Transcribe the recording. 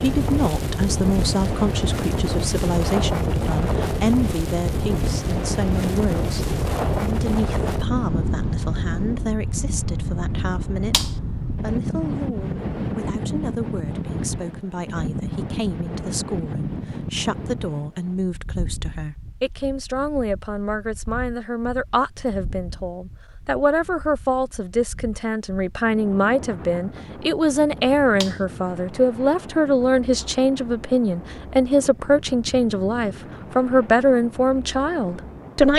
He did not, as the more self-conscious creatures of civilization would have done, envy their peace in so many words. Underneath the palm of that little hand there existed for that half-minute a little yawn. Without another word being spoken by either, he came into the schoolroom, shut the door, and moved close to her. It came strongly upon Margaret's mind that her mother ought to have been told that whatever her faults of discontent and repining might have been, it was an error in her father to have left her to learn his change of opinion and his approaching change of life from her better informed child. Tonight